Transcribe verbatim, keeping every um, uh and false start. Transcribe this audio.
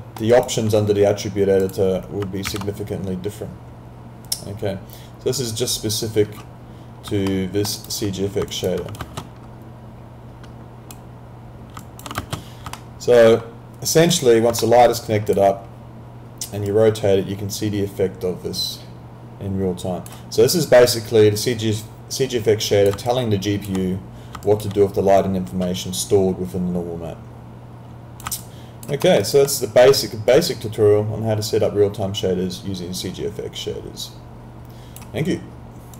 the options under the attribute editor would be significantly different. Okay, so this is just specific to this C G F X shader. So essentially, once the light is connected up and you rotate it, you can see the effect of this in real time. So this is basically the C G F X shader telling the G P U what to do with the lighting information stored within the normal map. Okay, so that's the basic basic tutorial on how to set up real-time shaders using C G F X shaders. Thank you.